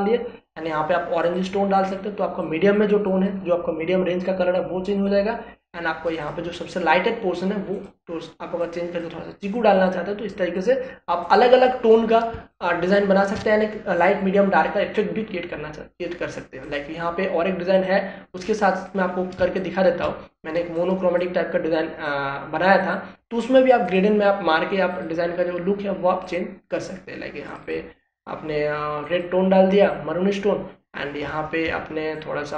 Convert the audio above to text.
दिए एंड यहाँ पे आप ऑरेंज टोन डाल सकते हो, तो आपका मीडियम में जो टोन है, जो आपका मीडियम रेंज का कलर है वो चेंज हो जाएगा। एंड आपको यहाँ पे जो सबसे लाइटेड पोर्शन है वो तो आप अगर चेंज करके थोड़ा सा चीकू डालना चाहते हैं तो इस तरीके से आप अलग अलग टोन का डिज़ाइन बना सकते हैं, एक लाइट मीडियम डार्क का इफेक्ट भी क्रिएट कर सकते हैं। लाइक यहाँ पे और एक डिज़ाइन है, उसके साथ मैं आपको करके दिखा देता हूँ। मैंने एक मोनोक्रोमेटिक टाइप का डिज़ाइन बनाया था, तो उसमें भी आप ग्रेडियंट में आप मार के आप डिज़ाइन का जो लुक है वो आप चेंज कर सकते हैं। लाइक यहाँ पे आपने रेड टोन डाल दिया, मरूनिश टोन, एंड यहाँ पे आपने थोड़ा सा